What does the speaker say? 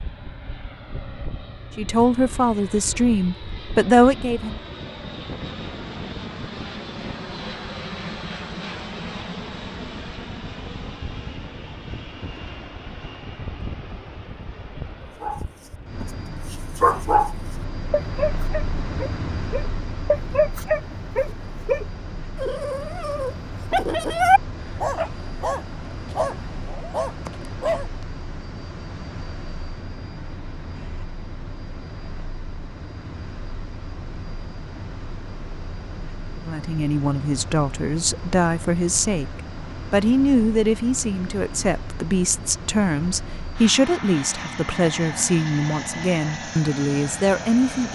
She told her father this dream, but though it gave him letting any one of his daughters die for his sake, but he knew that if he seemed to accept the beast's terms, he should at least have the pleasure of seeing them once again. Undoubtedly, is there anything